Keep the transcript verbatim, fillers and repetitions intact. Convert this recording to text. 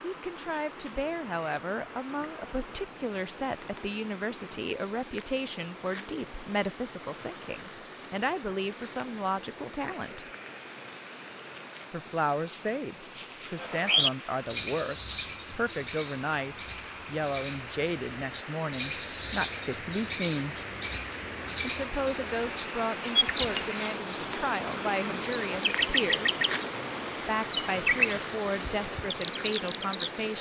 He contrived to bear, however, among a particular set at the university a reputation for deep metaphysical thinking, and I believe for some logical talent. For flowers fade. Chrysanthemums are the worst, perfect overnight, yellow and jaded next morning, not fit to be seen. And suppose a ghost brought into court demanded trial by a jury of its peers, backed by three or four desperate and fatal conversations